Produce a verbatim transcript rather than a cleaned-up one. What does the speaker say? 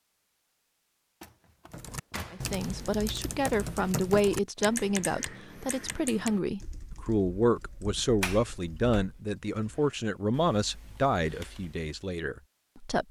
Things, but I should gather from the way it's jumping about that it's pretty hungry. The cruel work was so roughly done that the unfortunate Romanus died a few days later.